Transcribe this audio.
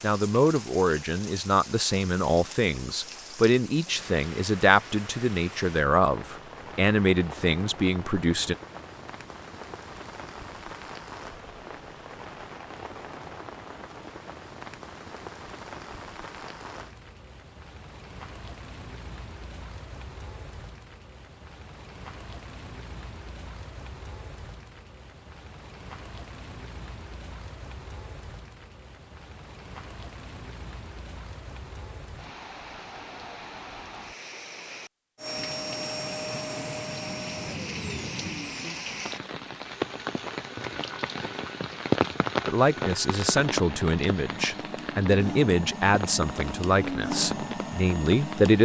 Now the mode of origin is not the same in all things, but in each thing is adapted to the nature thereof, animated things being produced likeness is essential to an image, and that an image adds something to likeness, namely, that it